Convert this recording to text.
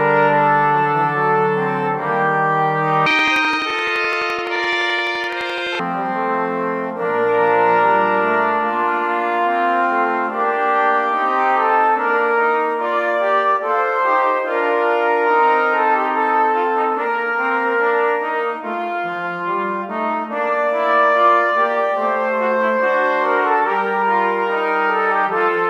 (no speech)